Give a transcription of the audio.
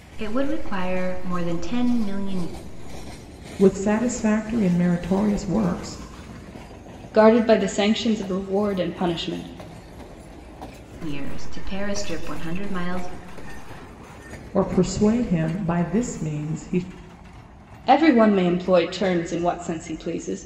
It would require more than 10 million. With satisfactory and meritorious works, guarded by the sanctions of reward and punishment. Years to pare a strip 100 miles. Or persuade him by this means he... Everyone may employ terms in what sense he pleases.